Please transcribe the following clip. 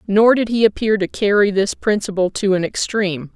nor did he appear to carry this principle to an extreme.